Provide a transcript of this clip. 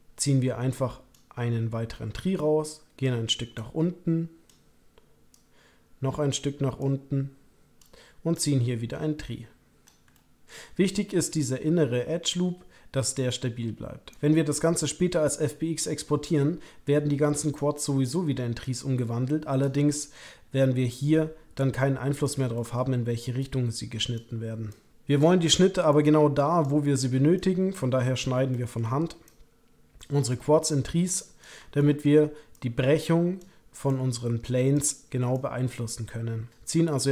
ziehen wir einfach einen weiteren Tree raus, gehen ein Stück nach unten, noch ein Stück nach unten und ziehen hier wieder einen Tree. Wichtig ist dieser innere Edge Loop, dass der stabil bleibt. Wenn wir das Ganze später als FBX exportieren, werden die ganzen Quads sowieso wieder in Trees umgewandelt. Allerdings werden wir hier dann keinen Einfluss mehr darauf haben, in welche Richtung sie geschnitten werden. Wir wollen die Schnitte aber genau da, wo wir sie benötigen. Von daher schneiden wir von Hand unsere Quads in Trees, damit wir die Brechung von unseren Planes genau beeinflussen können. Ziehen also